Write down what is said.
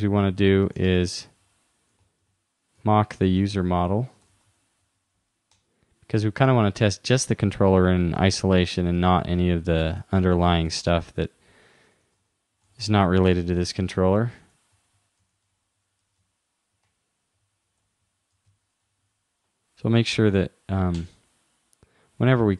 we want to do is mock the user model, because we kind of want to test just the controller in isolation and not any of the underlying stuff that is not related to this controller. So make sure that whenever we